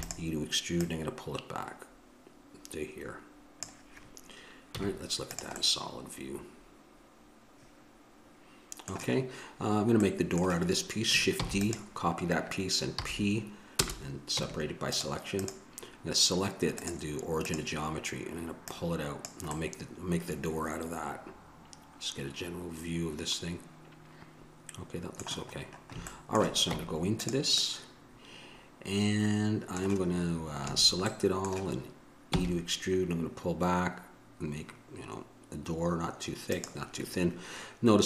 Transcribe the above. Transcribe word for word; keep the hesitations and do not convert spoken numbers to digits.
E to extrude, and I'm going to pull it back to here. All right, let's look at that in solid view. Okay, uh, I'm going to make the door out of this piece. Shift D, copy that piece, and P, and separate it by selection. I'm going to select it and do origin to geometry, and I'm going to pull it out, and I'll make the make the door out of that. Just get a general view of this thing. Okay, that looks okay. All right, so I'm going to go into this, and I'm going to uh, select it all and E to extrude. And I'm going to pull back and make, you know, a door, not too thick, not too thin. Notice